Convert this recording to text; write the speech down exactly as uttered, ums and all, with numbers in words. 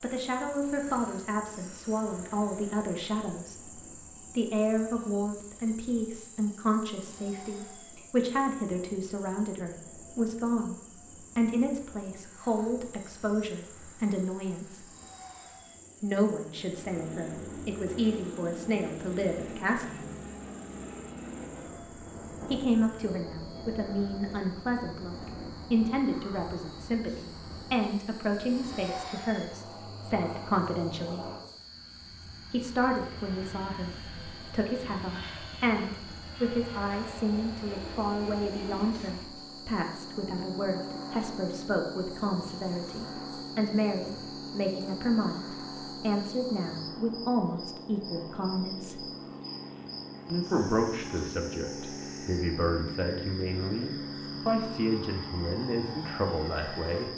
but the shadow of her father's absence swallowed all the other shadows. The air of warmth and peace and conscious safety, which had hitherto surrounded her, was gone, and in its place cold exposure and annoyance. No one should say of her, it was easy for a snail to live at the castle. He came up to her now with a mean, unpleasant look, intended to represent sympathy, and, approaching his face to hers, said confidentially. He started when he saw her, took his hat off, and, with his eyes seeming to look far away beyond her, passed without a word. Hesper spoke with calm severity, and Mary, making up her mind, answered now with almost equal calmness. Never broach the subject, Lady Bird said humanely. If I see a gentleman is in trouble that way,